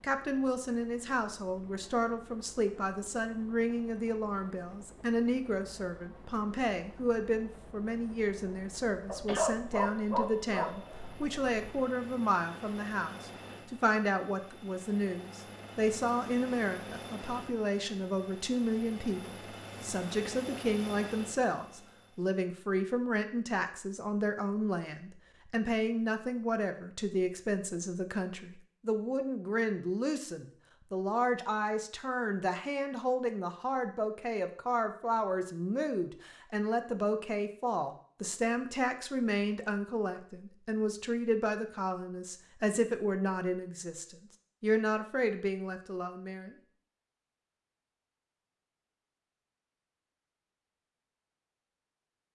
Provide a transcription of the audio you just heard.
Captain Wilson and his household were startled from sleep by the sudden ringing of the alarm bells, and a Negro servant, Pompey, who had been for many years in their service, was sent down into the town, which lay a quarter of a mile from the house, to find out what was the news. They saw in America a population of over 2 million people, subjects of the king like themselves, living free from rent and taxes on their own land, and paying nothing whatever to the expenses of the country. The wooden grin loosened, the large eyes turned, the hand holding the hard bouquet of carved flowers moved and let the bouquet fall. The stamp tax remained uncollected and was treated by the colonists as if it were not in existence. You're not afraid of being left alone, Mary?